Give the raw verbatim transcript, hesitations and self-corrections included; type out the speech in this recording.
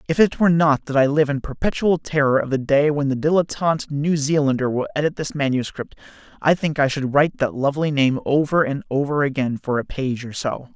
If it were not that I live in perpetual terror of the day when the dilettante New Zealander will edit this manuscript, I think I should write that lovely name over and over again for a page or so.